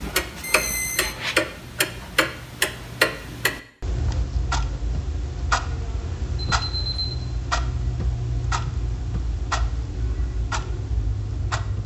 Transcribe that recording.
(no speech)